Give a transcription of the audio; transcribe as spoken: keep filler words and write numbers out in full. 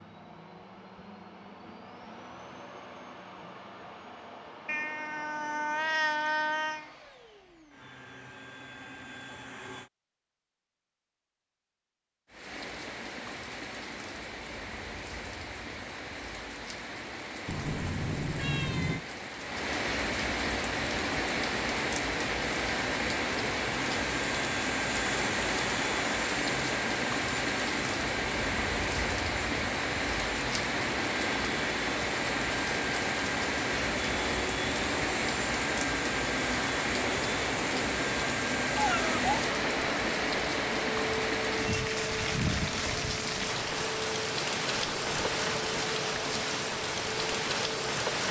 (no speech)